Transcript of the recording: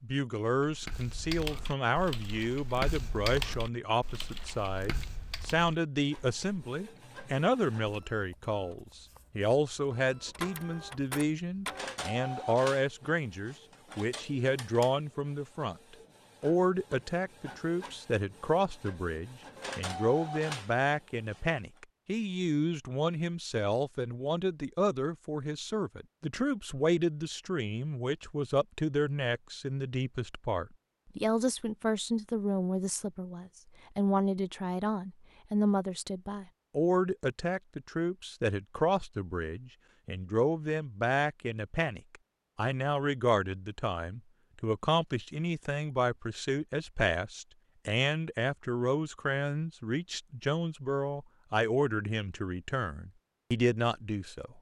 Buglers, concealed from our view by the brush on the opposite side, sounded the assembly and other military calls. He also had Steedman's division and R.S. Granger's, which he had drawn from the front. Ord attacked the troops that had crossed the bridge and drove them back in a panic. He used one himself and wanted the other for his servant. The troops waded the stream, which was up to their necks in the deepest part. The eldest went first into the room where the slipper was, and wanted to try it on, and the mother stood by. Ord attacked the troops that had crossed the bridge and drove them back in a panic. I now regarded the time to accomplish anything by pursuit as past, and after Rosecrans reached Jonesboro, I ordered him to return. He did not do so.